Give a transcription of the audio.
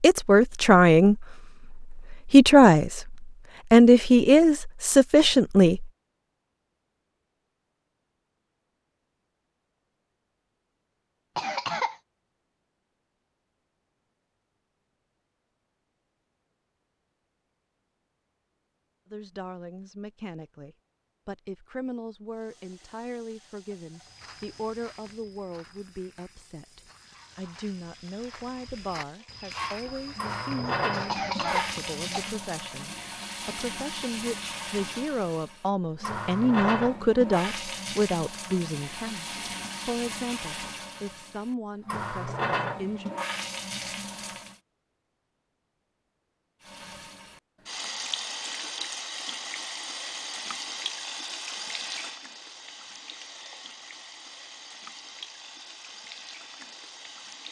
it's worth trying. He tries, and if he is sufficiently others' darlings mechanically. But if criminals were entirely forgiven, the order of the world would be upset. I do not know why the bar has always seemed the most respectable of the profession, a profession which the hero of almost any novel could adopt without losing caste. For example, if someone oppresses injured